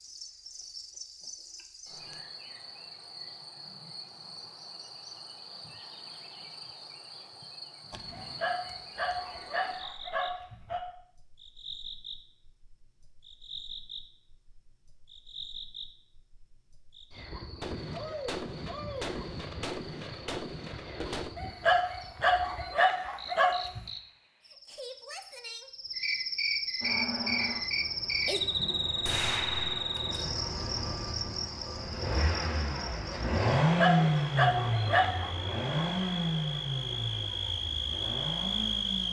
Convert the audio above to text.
(no speech)